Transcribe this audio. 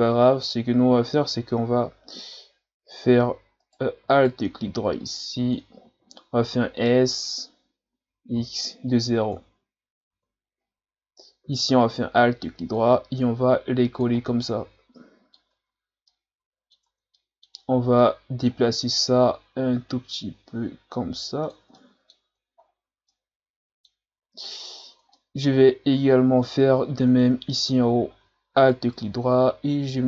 Pas grave, c'est que nous on va faire, c'est qu'on va faire Alt et clic droit ici. On va faire S, X de 0. Ici on va faire Alt et clic droit et on va les coller comme ça. On va déplacer ça un tout petit peu comme ça. Je vais également faire de même ici en haut, Alt clic droit et je